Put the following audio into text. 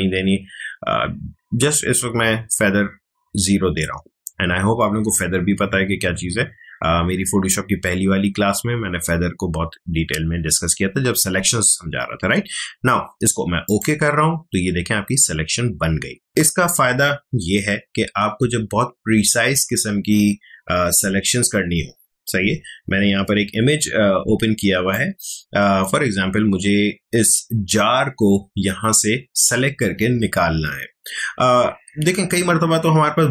देनी। जस्ट इस वक्त मैं फेदर 0 दे रहा हूँ एंड आई होप आप लोगों को फेदर भी पता है कि क्या चीज़ है। मेरी फोटोशॉप की पहली वाली क्लास में मैंने फेदर को बहुत डिटेल में डिस्कस किया था जब सिलेक्शन समझा रहा था, राइट। नाउ इसको मैं ओके कर रहा हूं तो ये देखें आपकी सिलेक्शन बन गई। इसका फायदा ये है कि आपको जब बहुत प्रिसाइज किस्म की सिलेक्शंस करनी हो, सही है, मैंने यहाँ पर एक इमेज ओपन किया हुआ है। फॉर एग्जांपल मुझे इस जार को यहाँ से सेलेक्ट करके निकालना है। देखें कई मरतबा तो हमारे पास